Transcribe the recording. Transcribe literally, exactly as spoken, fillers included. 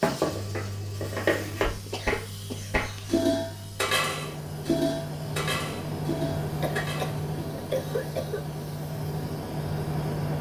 (no speech)